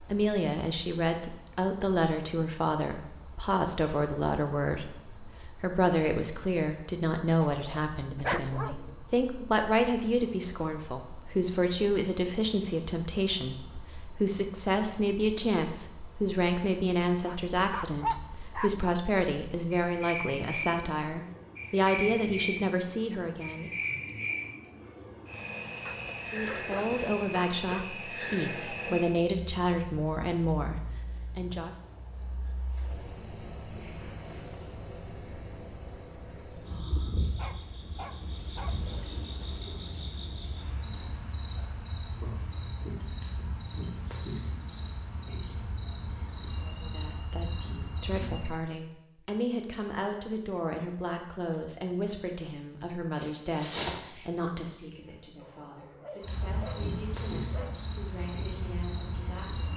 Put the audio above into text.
Amelia, as she read out the letter to her father, paused over the latter word. Her brother, it was clear, did not know what had happened in the family. "Think what right have you to be scornful, whose virtue is a deficiency of temptation, whose success may be a chance, whose rank may be an ancestor's accident, whose prosperity is very likely a satire? The idea that he should never see her again." He was bowled over Bagshot Heath, where the native chattered more and more, and Joss... that dreadful parting. Emmy had come out to the door in her black clothes and whispered to him of her mother's death, and not to speak of it to their father. Success may be a chance, whose rank may be an ancestor's accident.